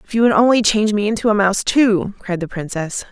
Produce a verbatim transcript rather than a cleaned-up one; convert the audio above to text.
If you would only change me into a mouse too, cried the princess.